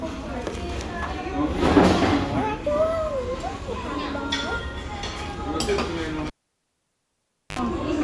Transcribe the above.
(no speech)